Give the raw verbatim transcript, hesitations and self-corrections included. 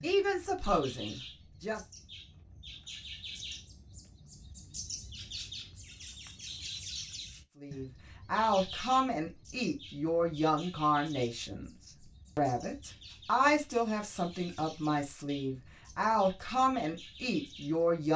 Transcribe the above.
Even supposing. Just leave. I'll come and eat your young carnations. Rabbit, I still have something up my sleeve. I'll come and eat your young